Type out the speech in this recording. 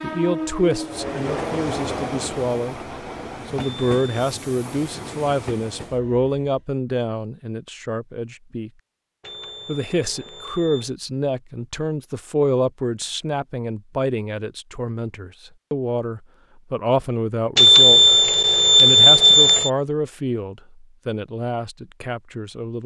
The eel twists and refuses to be swallowed, so the bird has to reduce its liveliness by rolling up and down in its sharp-edged beak. With a hiss, it curves its neck and turns the foil upwards, snapping and biting at its tormentors. The water, but often without result, and it has to go farther afield. Then at last it captures a little